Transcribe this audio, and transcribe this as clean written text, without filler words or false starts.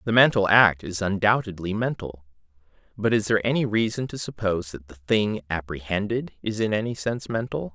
The mental act is undoubtedly mental. But is there any reason to suppose that the thing apprehended is in any sense mental?